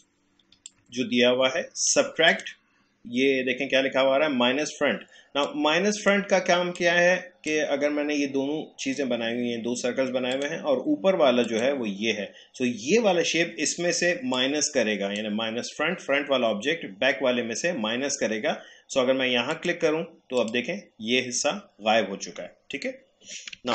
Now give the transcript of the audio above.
जो दिया हुआ है, सब्ट्रैक्ट, ये देखें क्या लिखा हुआ है, minus front. Now minus front का काम क्या है कि अगर मैंने ये दोनों चीज़ें बनाई हुई हैं, 2 सर्कल्स बनाए हुए हैं और ऊपर वाला जो है वो ये है, सो ये वाला शेप इसमें से माइनस करेगा, यानी माइनस फ्रंट वाला ऑब्जेक्ट बैक वाले में से माइनस करेगा। सो अगर मैं यहाँ क्लिक करूँ तो अब देखें ये हिस्सा गायब हो चुका है, ठीक है ना।